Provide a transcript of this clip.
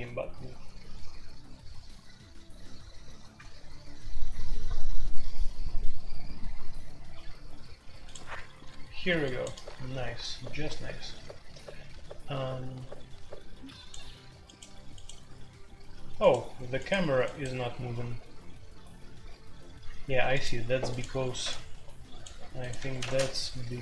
button. Here we go. Nice, just nice. Oh, the camera is not moving. Yeah, I see. That's because I think that's